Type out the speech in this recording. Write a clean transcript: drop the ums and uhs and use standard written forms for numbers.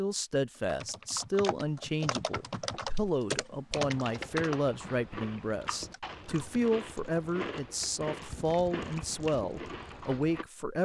still steadfast, still unchangeable, pillowed upon my fair love's ripening breast, to feel forever its soft fall and swell, awake forever